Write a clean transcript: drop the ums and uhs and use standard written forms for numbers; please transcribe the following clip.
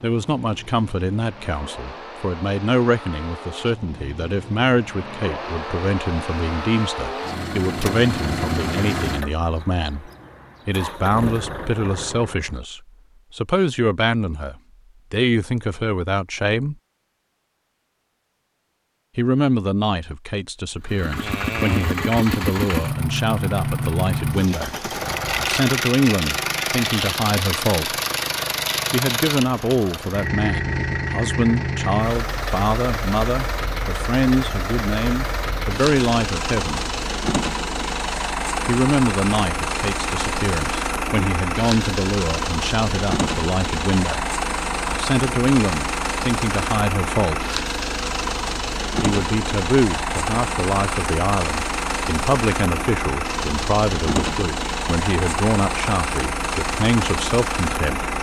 There was not much comfort in that counsel, for it made no reckoning with the certainty that if marriage with Kate would prevent him from being Deemster, it would prevent him from being anything in the Isle of Man. It is boundless, pitiless selfishness. Suppose you abandon her. Dare you think of her without shame? He remembered the night of Kate's disappearance, when he had gone to Ballure and shouted up at the lighted window. Sent her to England, thinking to hide her fault. He had given up all for that man. Husband, child, father, mother, her friends, her good name, the very light of heaven. He remembered the night of Kate's disappearance, when he had gone to Ballure and shouted up at the lighted window. Sent her to England, thinking to hide her fault. He would be taboo to half the life of the island, in public and official, in private and with Ruth, when he had drawn up sharply, with pangs of self-contempt,